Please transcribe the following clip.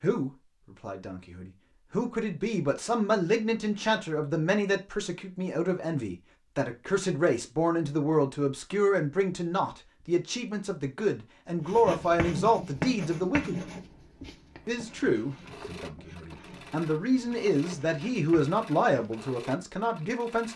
"Who," replied Don Quixote, "who could it be but some malignant enchanter of the many that persecute me out of envy, that accursed race born into the world to obscure and bring to naught the achievements of the good, and glorify and exalt the deeds of the wicked?" "'Tis true," said Don Quixote, "and the reason is that he who is not liable to offence cannot give offence